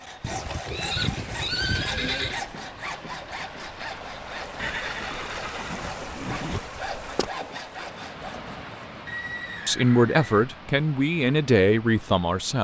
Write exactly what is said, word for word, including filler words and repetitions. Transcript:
Inward effort can we in a day rethumb ourselves.